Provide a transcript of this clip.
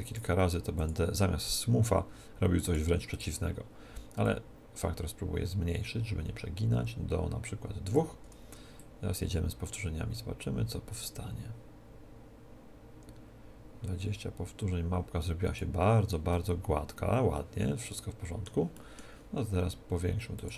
kilka razy, to będę zamiast smootha robił coś wręcz przeciwnego. Ale faktor spróbuję zmniejszyć, żeby nie przeginać, do na przykład 2. Teraz jedziemy z powtórzeniami, zobaczymy, co powstanie. 20 powtórzeń, małpka zrobiła się bardzo, bardzo gładka, ładnie, wszystko w porządku. No to teraz powiększmy to już